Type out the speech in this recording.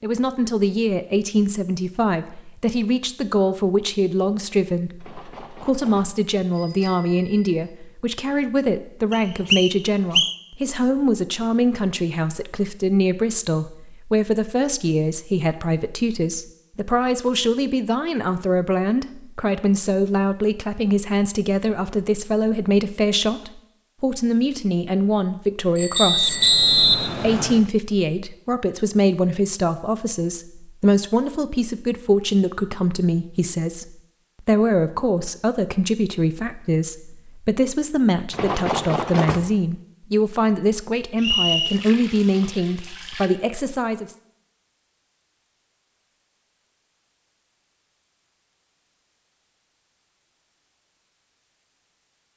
It was not until the year 1875 that he reached the goal for which he had long striven, Quartermaster General of the Army in India, which carried with it the rank of Major General. His home was a charming country house at Clifton near Bristol, where for the first years he had private tutors. "The prize will surely be thine, Arthur O'Bland," cried Monceux loudly, clapping his hands together after this fellow had made a fair shot, fought in the mutiny and won Victoria Cross. 1858, Roberts was made one of his staff officers. "The most wonderful piece of good fortune that could come to me," he says. There were, of course, other contributory factors, but this was the match that touched off the magazine. You will find that this great empire can only be maintained by the exercise of